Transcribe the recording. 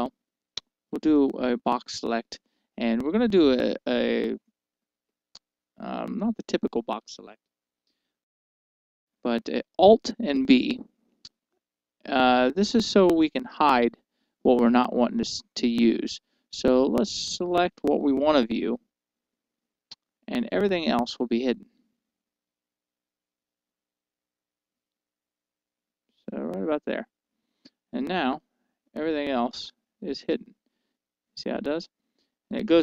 we'll do a box select, and we're going to do not the typical box select, but Alt and B. This is so we can hide what we're not wanting to use. So let's select what we want to view, and everything else will be hidden. So right about there. And now everything else is hidden. See how it does? And it goes